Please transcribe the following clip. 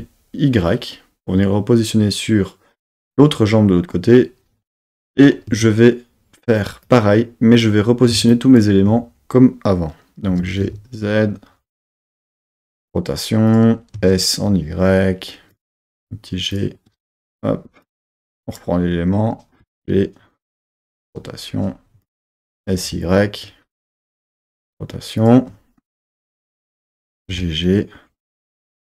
Y. On est repositionné sur l'autre jambe de l'autre côté. Et je vais faire pareil, mais je vais repositionner tous mes éléments comme avant. Donc j'ai Z, rotation, S en Y, petit G, hop, on reprend l'élément, G, rotation, SY, rotation, GG,